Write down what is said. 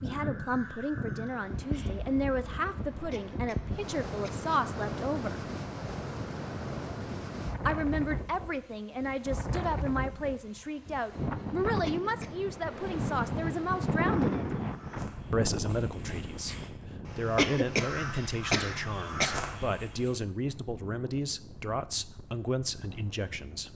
We had a plum pudding for dinner on Tuesday, and there was half the pudding and a pitcher full of sauce left over. I remembered everything, and I just stood up in my place and shrieked out, "Marilla, you mustn't use that pudding sauce. There was a mouse drowned in it." This is a medical treatise. There are in it no incantations or charms, but it deals in reasonable remedies, draughts, unguents, and injections.